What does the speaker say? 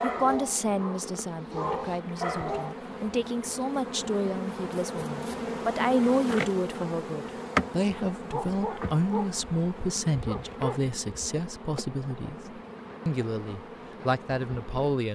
"You condescend, Mr. Sanford," cried Mrs. Horton, "in taking so much to a young heedless woman. But I know you do it for her good." "They have developed only a small percentage of their success possibilities, singularly like that of Napoleon